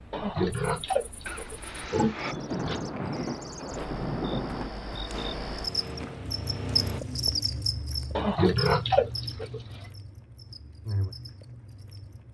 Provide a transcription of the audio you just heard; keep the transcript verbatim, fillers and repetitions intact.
Anyway.